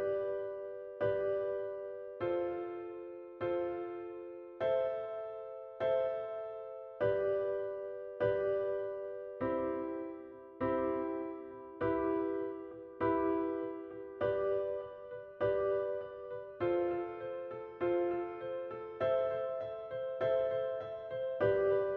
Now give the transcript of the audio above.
(no speech)